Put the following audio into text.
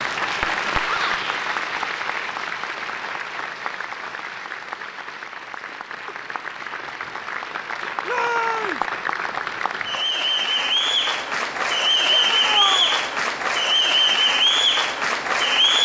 (no speech)